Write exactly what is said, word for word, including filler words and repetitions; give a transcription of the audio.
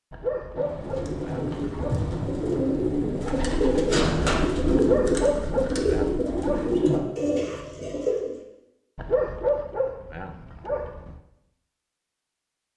(no speech)